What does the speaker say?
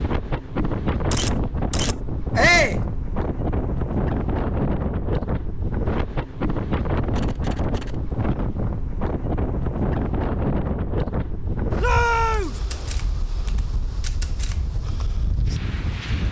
Hey! No!